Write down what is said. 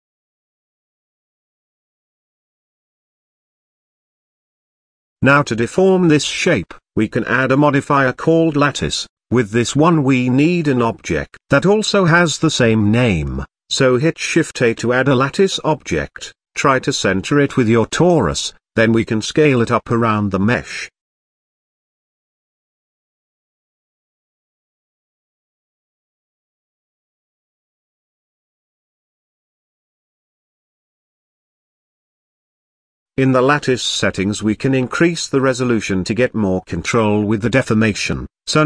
Now to deform this shape, we can add a modifier called lattice. With this one we need an object that also has the same name, so hit Shift-A to add a lattice object, try to center it with your torus, then we can scale it up around the mesh. In the lattice settings we can increase the resolution to get more control with the deformation, so